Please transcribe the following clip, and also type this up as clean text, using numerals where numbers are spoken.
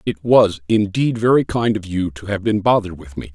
It was indeed very kind of you to have been bothered with me.